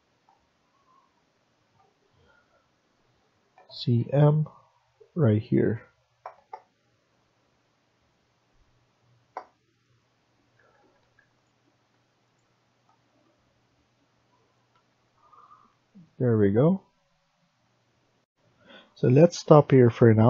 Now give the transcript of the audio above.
CM right here. There we go. So let's stop here for now.